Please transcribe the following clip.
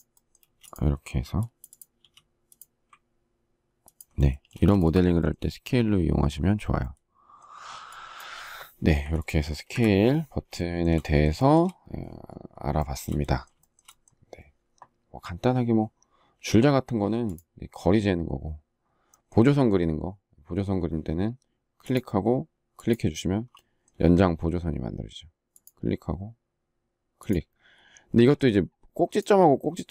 이렇게 해서 네, 이런 모델링을 할 때 스케일로 이용하시면 좋아요. 네, 이렇게 해서 스케일 버튼에 대해서 알아봤습니다. 네, 간단하게 줄자 같은 거는 거리 재는 거고, 보조선 그리는 거, 보조선 그릴 때는 클릭하고 클릭해 주시면 연장 보조선이 만들어지죠. 클릭하고 클릭. 근데 이것도 이제 꼭지점하고 꼭지점